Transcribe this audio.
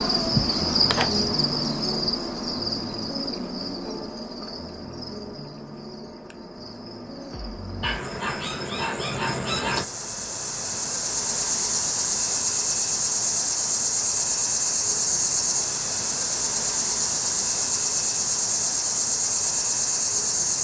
(no speech)